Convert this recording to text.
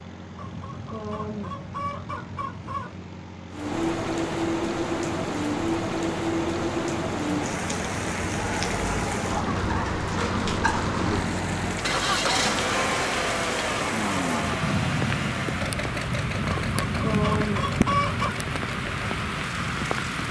(no speech)